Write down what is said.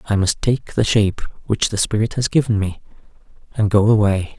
I must take the shape which the spirit has given me, and go away.